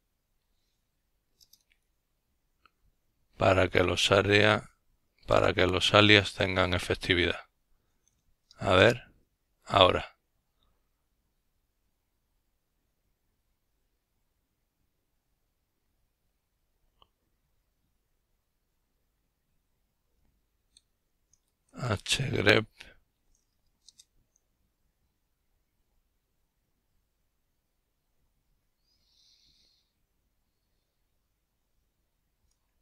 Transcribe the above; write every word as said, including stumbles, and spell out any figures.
para que los alias, para que los alias tengan efectividad. A ver, ahora. Hgrep